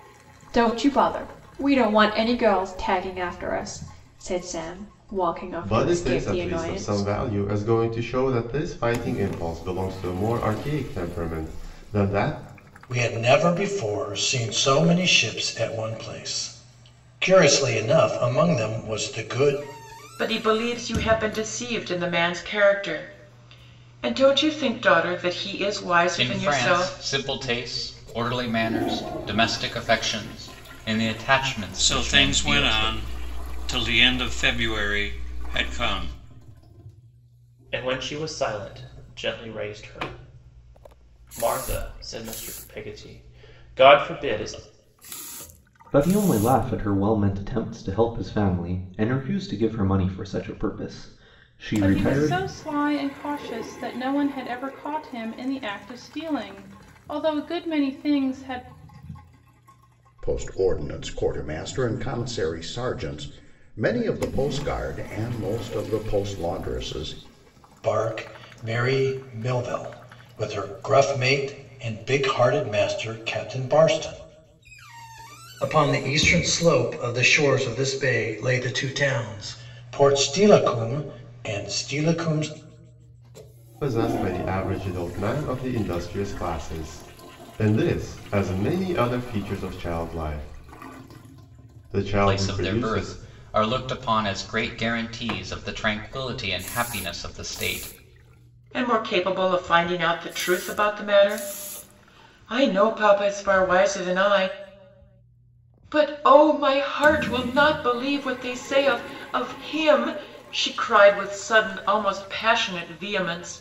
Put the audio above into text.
"Don't you bother. We don't want any girls tagging after us," said Sam, walking off to escape the annoyance. But it is at least of some value as going to show that this fighting impulse belongs to a more archaic temperament than that. We had never before seen so many ships at one place. Curiously enough, among them was the good. But he believes you have been deceived in the man's character. And don't you think, daughter, that he is wiser than yourself? In France, simple tastes, orderly manners, domestic affections, and the attachments. So things went on till the end of February had come. And when she was silent, gently raised her. "Martha," said Mr. Peggotty, "God forbid is..." But he only laughed at her well-meant attempts to help his family, and refused to give her money for such a purpose. She retired. But he was so sly and cautious that no one had ever caught him in the act of stealing, although a good many things had... Post-ordnance quartermaster and commissary sergeants, many of the post guard, and most of the post laundresses. Bark Mary Millville, with her gruff mate and big-hearted master, Captain Barston. Upon the eastern slope of the shores of this bay lay the two towns, Port Steilacoom and Steilacoom's, possessed by the average adult man of the industrious classes. And this, as in many other features of child life. The child who produces, of their birth, are looked upon as great guarantees of the tranquility and happiness of the state. And more capable of finding out the truth about the matter? I know Papa is far wiser than I. But oh, my heart will not believe what they say of him, she cried with sudden, almost passionate vehemence.